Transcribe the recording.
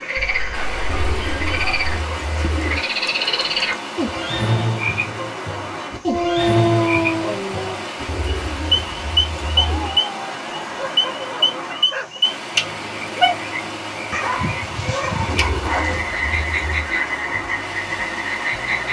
(no speech)